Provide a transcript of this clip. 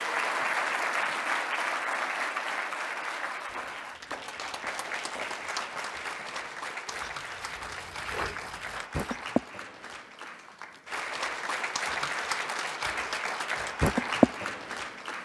(no speech)